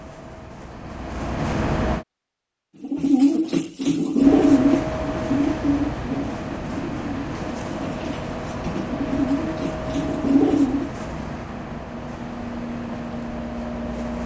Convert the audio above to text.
(no speech)